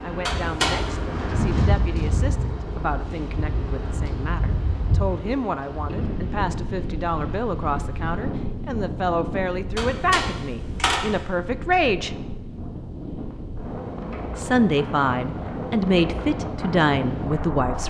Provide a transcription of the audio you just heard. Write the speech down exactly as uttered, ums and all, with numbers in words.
I went down the next day to see the deputy assistant about a thing connected with the same matter. Told him what I wanted and passed a fifty dollar bill across the counter, and the fellow fairly threw it back at me in a perfect rage. Sunday-fied and made fit to dine with the wife's